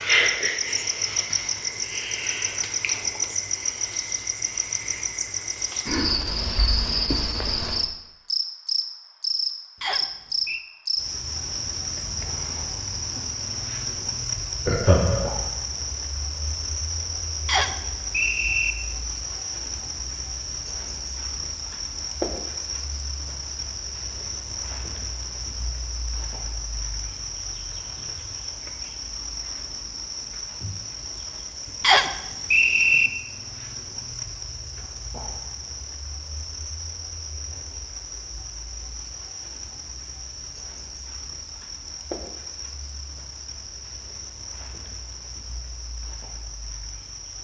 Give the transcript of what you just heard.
(no speech)